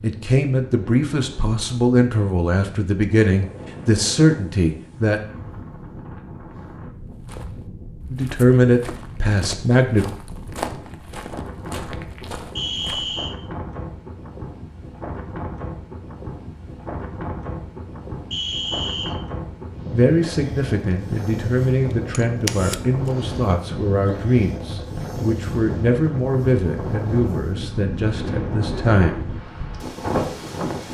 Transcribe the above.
It came at the briefest possible interval after the beginning, this certainty that determinate past magnitude. Very significant in determining the trend of our inmost thoughts were our dreams, which were never more vivid and numerous than just at this time.